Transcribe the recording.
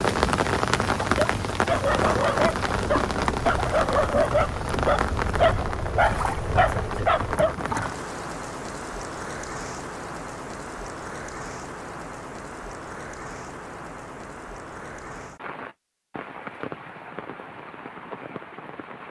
(no speech)